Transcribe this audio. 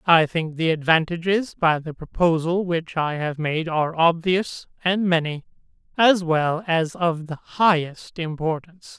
I think the advantages by the proposal which I have made are obvious and many, as well as of the highest importance.